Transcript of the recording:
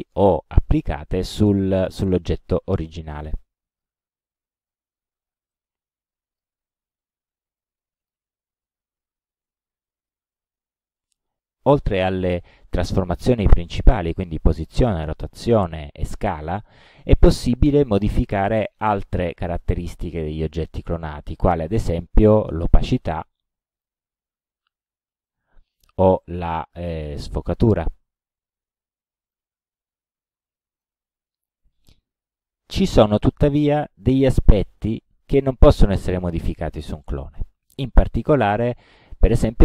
o applicate sull'oggetto originale. Oltre alle trasformazioni principali, quindi posizione, rotazione e scala, è possibile modificare altre caratteristiche degli oggetti clonati, quali ad esempio l'opacità o la sfocatura. Ci sono tuttavia degli aspetti che non possono essere modificati su un clone. In particolare, per esempio,